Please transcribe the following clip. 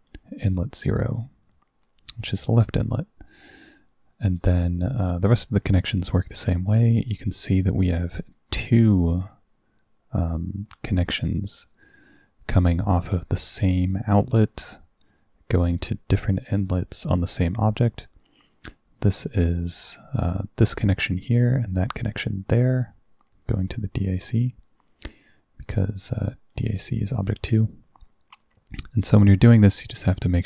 inlet 0, which is the left inlet. And then the rest of the connections work the same way. You can see that we have 2 connections coming off of the same outlet, going to different inlets on the same object. This is this connection here and that connection there, going to the DAC, because DAC is object 2. And so when you're doing this, you just have to make